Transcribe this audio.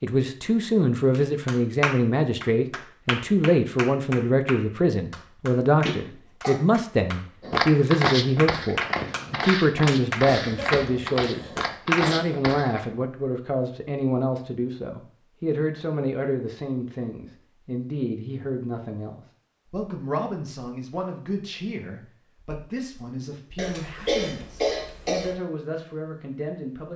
It was too soon for a visit from the examining magistrate, and too late for one from the director of the prison, or the doctor. It must, then, be the visitor he hoped for. The keeper turned his back and shrugged his shoulders. He did not even laugh at what would have caused anyone else to do so. He had heard so many utter the same things. Indeed, he heard nothing else. Welcome Robin's song is one of good cheer, but this one is of pure happiness. And Benzo was thus forever condemned in public